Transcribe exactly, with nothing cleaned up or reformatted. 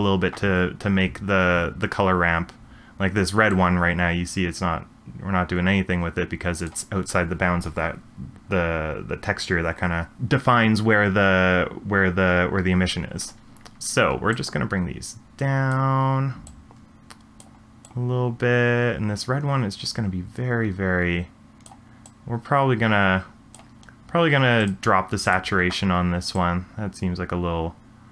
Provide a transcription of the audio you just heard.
a little bit to to make the the color ramp. Like this red one right now, you see it's not, we're not doing anything with it because it's outside the bounds of that the the texture that kind of defines where the where the where the emission is. So we're just going to bring these down a little bit, and this red one is just going to be very very we're probably gonna probably gonna drop the saturation on this one. That seems like a little